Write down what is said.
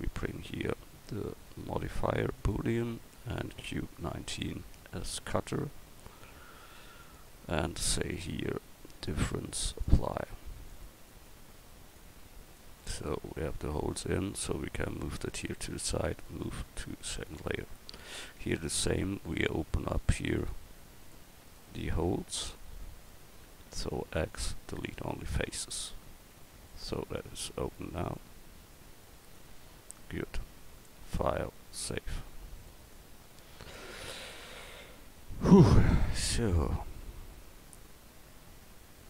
we bring here the modifier boolean and cube19 as cutter, and say here difference apply. So we have the holes in, so we can move that here to the side, move to second layer. Here the same, we open up here the holes, so X, delete only faces. So that is open now. Good. File, save. Whew. So